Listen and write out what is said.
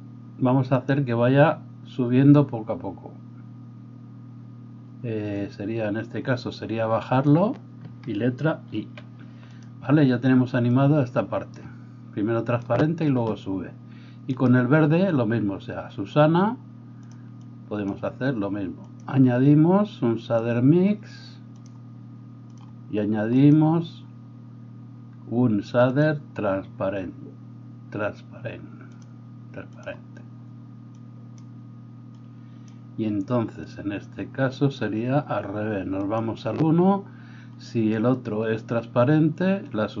vamos a hacer que vaya subiendo poco a poco. Sería, en este caso, sería bajarlo y letra I. Vale, ya tenemos animada esta parte. Primero transparente y luego sube. Y con el verde lo mismo, o sea, Susana, podemos hacer lo mismo. Añadimos un shader mix y añadimos un shader transparente. Y entonces en este caso sería al revés, nos vamos al 1, si el otro es transparente, la